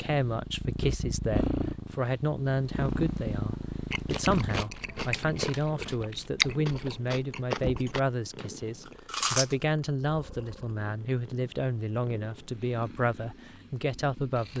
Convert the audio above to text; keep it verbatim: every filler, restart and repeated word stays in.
care much for kisses then, for I had not learned how good they are. But somehow I fancied afterwards that the wind was made of my baby brother's kisses, and I began to love the little man who had lived only long enough to be our brother and get up above the